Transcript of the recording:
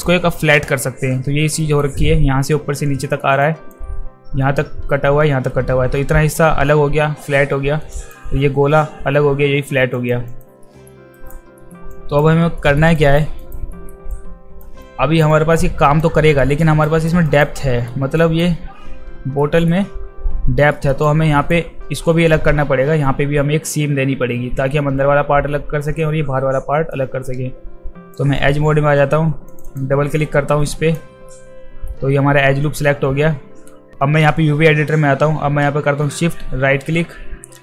इसको एक फ्लैट कर सकते हैं। तो ये चीज़ हो रखी है, यहाँ से ऊपर से नीचे तक आ रहा है, यहाँ तक कटा हुआ है, यहाँ तक कटा हुआ है, तो इतना हिस्सा अलग हो गया, फ्लैट हो गया। तो ये गोला अलग हो गया, यही फ्लैट हो गया। तो अब हमें करना है क्या है, अभी हमारे पास ये काम तो करेगा, लेकिन हमारे पास इसमें डेप्थ है, मतलब ये बोतल में डेप्थ है। तो हमें यहाँ पे इसको भी अलग करना पड़ेगा, यहाँ पे भी हमें एक सीम देनी पड़ेगी ताकि हम अंदर वाला पार्ट अलग कर सकें और ये बाहर वाला पार्ट अलग कर सकें। तो मैं एज मोड में आ जाता हूँ, डबल क्लिक करता हूँ इस पर, तो ये हमारा एज लूप सेलेक्ट हो गया। अब मैं यहाँ पे यूवी एडिटर में आता हूँ। अब मैं यहाँ पे करता हूँ शिफ्ट राइट क्लिक,